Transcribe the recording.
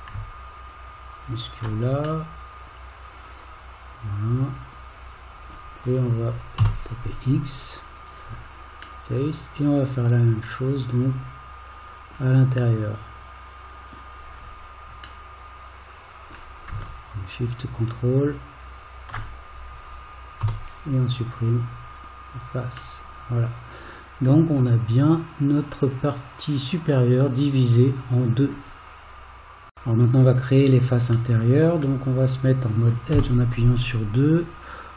Jusque là. Voilà. Et on va taper X, paste, et on va faire la même chose donc à l'intérieur. Shift Ctrl et on supprime la face. Voilà. Donc on a bien notre partie supérieure divisée en deux. Alors maintenant on va créer les faces intérieures. Donc on va se mettre en mode Edge en appuyant sur 2.